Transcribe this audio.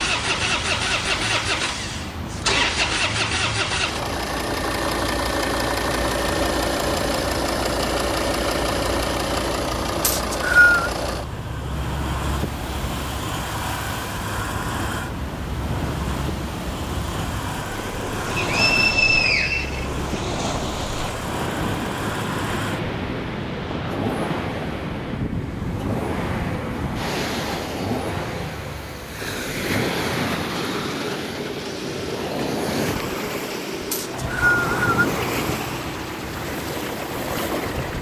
(no speech)